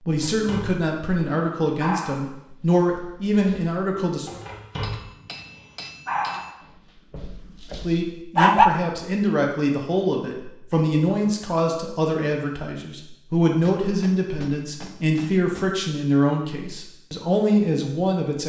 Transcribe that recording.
Well, he certainly could not print an article against him, nor even an article and perhaps indirectly the whole of it, from the annoyance caused to other advertisers, who would note his independence and fear friction in their own case, only as one of its